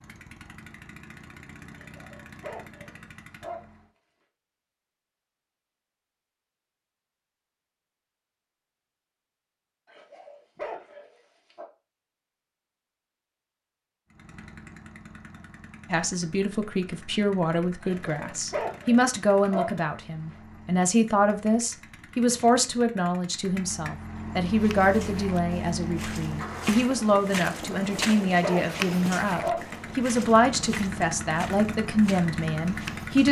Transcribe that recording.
Passes a beautiful creek of pure water with good grass. He must go and look about him, and as he thought of this, he was forced to acknowledge to himself that he regarded the delay as a reprieve. He was loath enough to entertain the idea of giving her up. He was obliged to confess that, like the condemned man, he